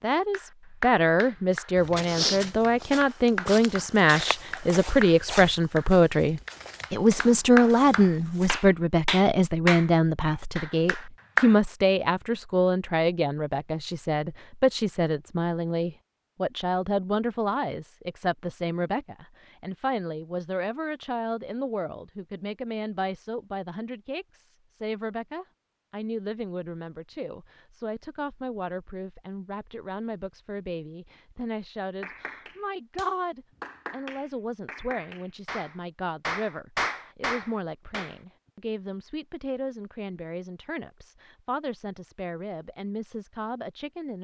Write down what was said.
That is better, Miss Dearborn answered, though I cannot think going to smash is a pretty expression for poetry. It was Mr. Aladdin, whispered Rebecca as they ran down the path to the gate. You must stay after school and try again, Rebecca, she said, but she said it smilingly. What child had wonderful eyes, except the same Rebecca? And finally, was there ever a child in the world who could make a man buy soap by the 100 cakes? Save Rebecca? I knew Living would remember too, so I took off my waterproof and wrapped it round my books for a baby. Then I shouted, "My God!" And Eliza wasn't swearing when she said, "My God, the river." It was more like praying. I gave them sweet potatoes and cranberries and turnips. Father sent a spare rib, and Mrs. Cobb a chicken and